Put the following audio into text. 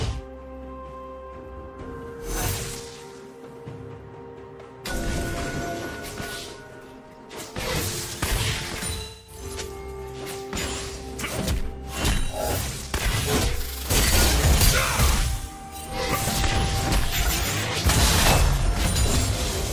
(no speech)